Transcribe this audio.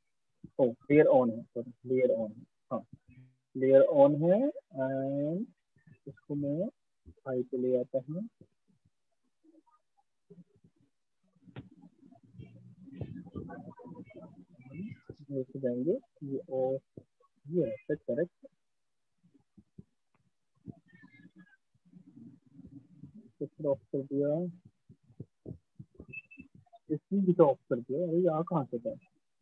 Layer on है, sorry layer on है, हाँ लेयर ऑन है। एंड इसको मैं 5 पे ले आता हूँ। लेके जाएंगे ये, और ये है करेक्ट। ऑफ कर दिया, इसमें भी तो ऑफ कर दिया। अरे यहाँ कहाँ से था?